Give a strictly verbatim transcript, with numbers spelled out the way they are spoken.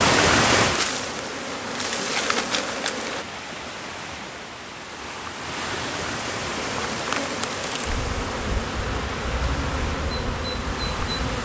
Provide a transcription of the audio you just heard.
(no speech)